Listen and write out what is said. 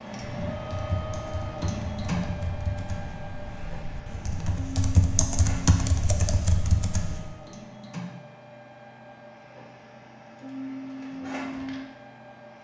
(no speech)